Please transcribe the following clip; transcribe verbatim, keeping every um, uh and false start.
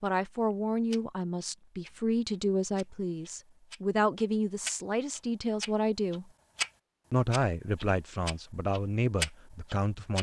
But I forewarn you, I must be free to do as I please, without giving you the slightest details what I do. Not I, replied Franz, but our neighbor, the Count of Monte